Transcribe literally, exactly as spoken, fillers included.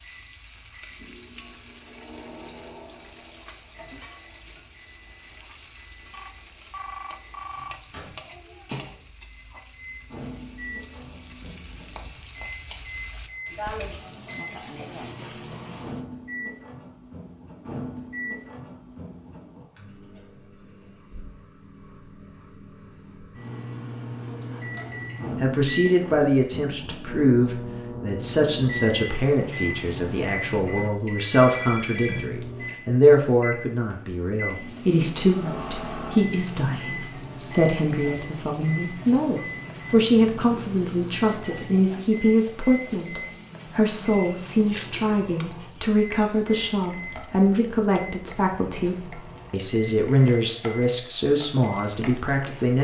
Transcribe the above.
Have proceeded by the attempt to prove that such and such apparent features of the actual world were self-contradictory, and therefore could not be real. It is too late. He is dying, said Henrietta solemnly. No, for she had confidently trusted in his keeping his appointment. Her soul seemed striving to recover the shock and recollect its faculties. It renders the risk so small as to be practically